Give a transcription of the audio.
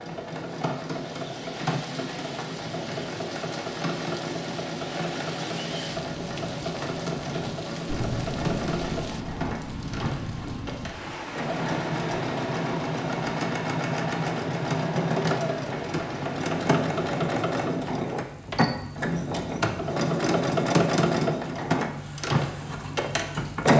(no speech)